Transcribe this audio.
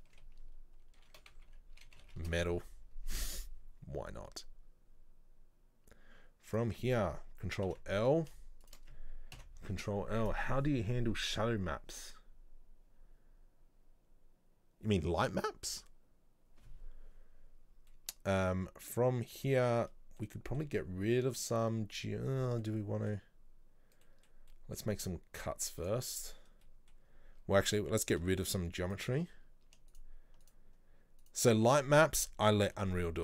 Metal. Why not? From here, Control L. Control L. How do you handle shadow maps? You mean light maps? From here, we could probably get rid of some. Do we want to? Let's make some cuts first. Well, actually, let's get rid of some geometry. So light maps, I let Unreal do